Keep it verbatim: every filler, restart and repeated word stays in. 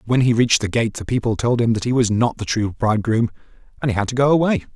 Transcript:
When he reached the gate, the people told him that he was not the true bridegroom, and he had to go away.